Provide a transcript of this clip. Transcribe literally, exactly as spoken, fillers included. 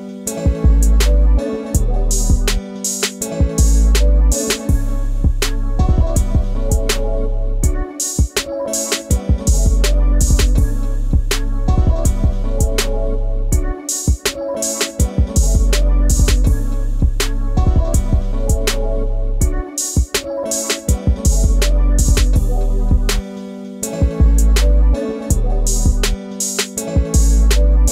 (no speech)